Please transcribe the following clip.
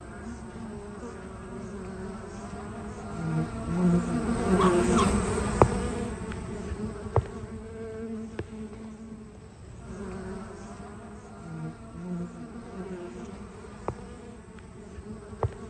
(no speech)